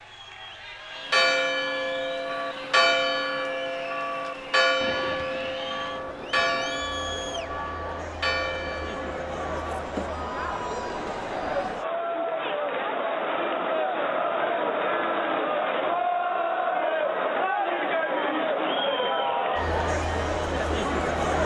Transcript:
(no speech)